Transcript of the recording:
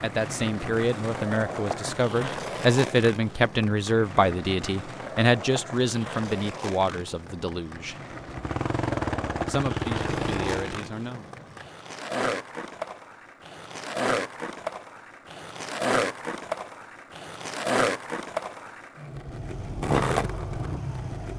At that same period, North America was discovered, as if it had been kept in reserve by the deity, and had just risen from beneath the waters of the deluge. Some of these peculiarities are known.